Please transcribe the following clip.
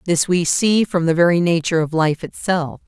This we see from the very nature of life itself.